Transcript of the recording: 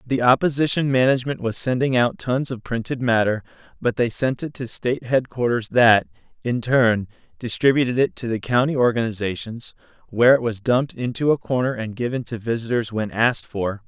The opposition management was sending out tons of printed matter, but they sent it to state headquarters that, in turn, distributed it to the county organizations, where it was dumped into a corner and given to visitors when asked for.